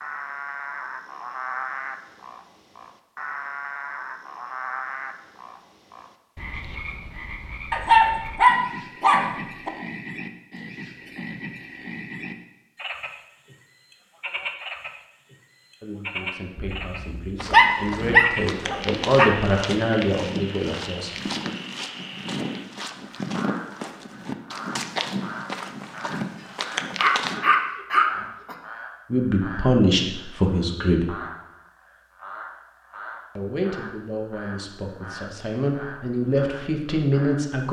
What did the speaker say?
And papers and briefs and red tape and all the paraphernalia of legal affairs. Will be punished for his greed. I went to the law and spoke with Sir Simon, and he left 15 minutes ago.